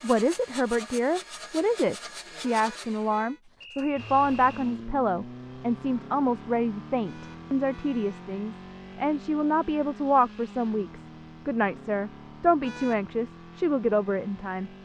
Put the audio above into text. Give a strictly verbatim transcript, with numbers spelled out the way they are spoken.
"What is it, Herbert dear? What is it?" she asked in alarm, for he had fallen back on his pillow, and seemed almost ready to faint. "These are tedious things, and she will not be able to walk for some weeks. Good night, sir. Don't be too anxious. She will get over it in time."